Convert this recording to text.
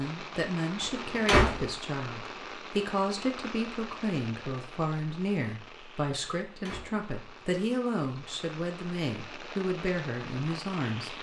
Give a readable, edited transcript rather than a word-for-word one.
that none should carry off his child, he caused it to be proclaimed both far and near, by script and trumpet, that he alone should wed the maid who would bear her in his arms.